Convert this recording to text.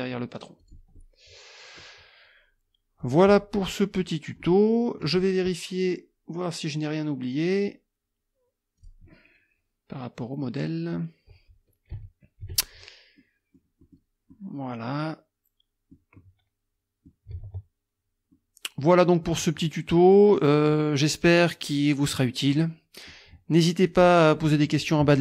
derrière le patron. Voilà pour ce petit tuto. Je vais vérifier, voir si je n'ai rien oublié par rapport au modèle. Voilà. Voilà donc pour ce petit tuto. J'espère qu'il vous sera utile. N'hésitez pas à poser des questions en bas de